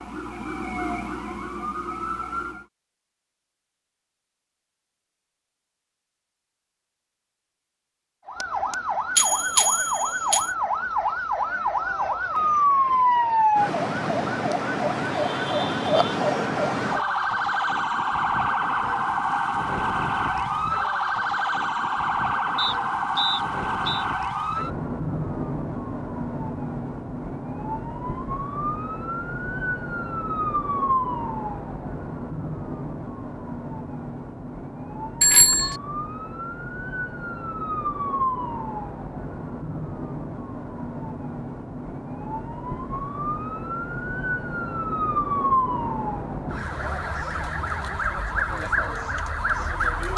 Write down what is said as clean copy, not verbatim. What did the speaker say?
(no speech)